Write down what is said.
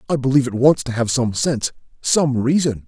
I believe it wants to have some sense, some reason.